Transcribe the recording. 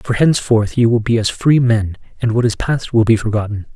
For henceforth ye will be as free men, and what is past will be forgotten.